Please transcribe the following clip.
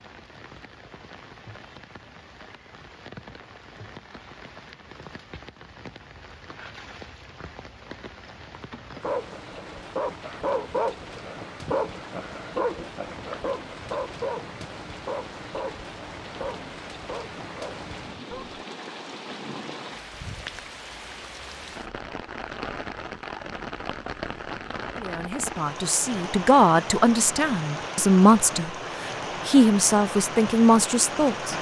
On his part to see, to guard, to understand. As a monster, he himself was thinking monstrous thoughts.